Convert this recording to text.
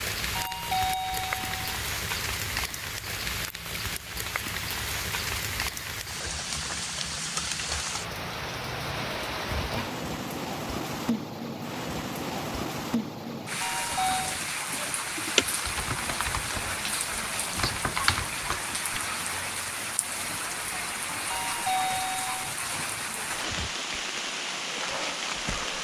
(no speech)